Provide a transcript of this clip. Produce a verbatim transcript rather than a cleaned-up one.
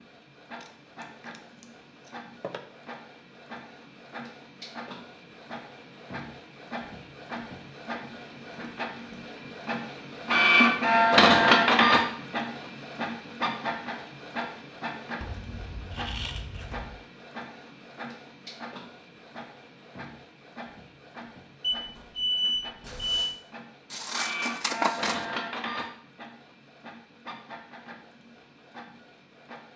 (no speech)